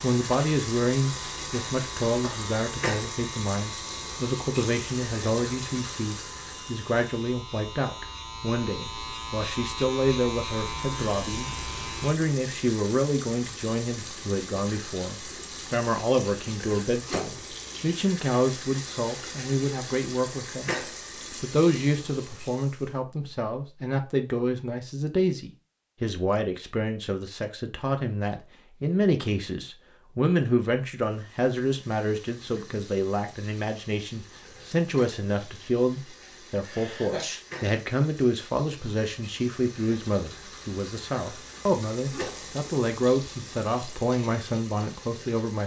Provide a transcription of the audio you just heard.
When the body is wearing with much toil the desire to cultivate the mind, though the cultivation it has already received is gradually wiped out. One day, while she still lay there with her head throbbing, wondering if she were really going to join him who had gone before, Farmer Oliver came to her bedside. Leaching cows would salt, and he would have great work with them. But those used to the performance would help themselves, and up they'd go as nice as a daisy. His wide experience of the sex had taught him that, in many cases, women who ventured on hazardous matters did so because they lacked an imagination sensuous enough to feel their full force. They had come into his father's possession chiefly through his mother, who was a sorrow. "Oh, mother, got the leg ropes," and set off, pulling my sunbonnet closely over my